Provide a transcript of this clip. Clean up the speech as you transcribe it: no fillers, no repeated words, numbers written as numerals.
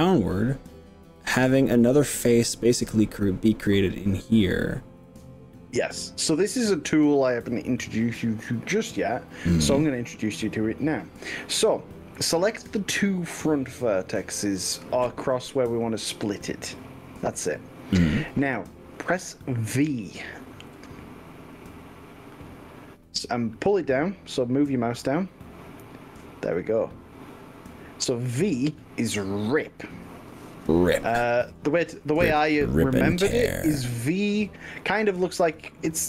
downward, having another face basically be created in here. Yes. So this is a tool I haven't introduced you to just yet. So I'm going to introduce you to it now. So select the 2 front vertexes across where we want to split it. That's it. Now press V and pull it down. So move your mouse down. There we go. So V is rip. Rip. The way I remembered it is V kind of looks like it's